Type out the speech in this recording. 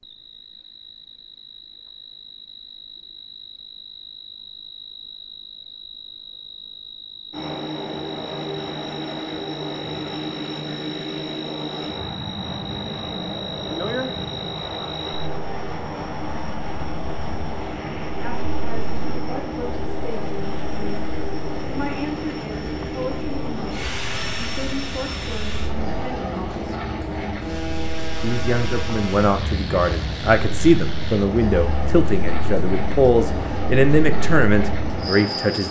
Familiar? Asked as to what first stage in each breed, and my answer is poetry and music, including short stories and independent novels. These young gentlemen went off to the garden. I could see them from the window, tilting at each other with poles in a mimic tournament. Rafe touches